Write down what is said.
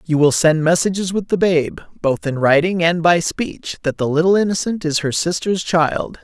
You will send messages with the babe, both in writing and by speech, that the little innocent is her sister's child.